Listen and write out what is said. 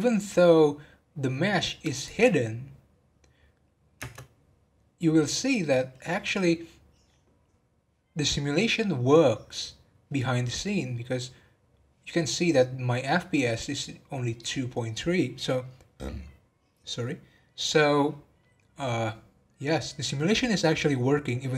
Even though the mesh is hidden, you will see that actually the simulation works behind the scene, because you can see that my FPS is only 2.3. So yes, the simulation is actually working even